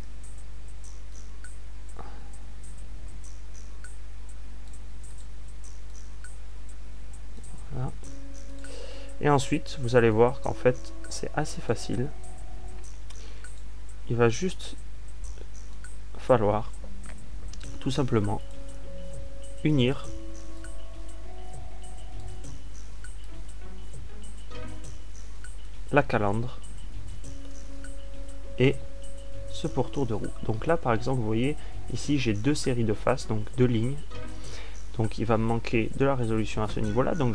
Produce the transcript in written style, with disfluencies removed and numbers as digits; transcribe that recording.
Voilà. Et ensuite, vous allez voir qu'en fait, c'est assez facile. Il va juste falloir tout simplement unir la calandre et ce pourtour de roue. Donc là par exemple vous voyez ici j'ai deux séries de faces, donc deux lignes, donc il va me manquer de la résolution à ce niveau là, donc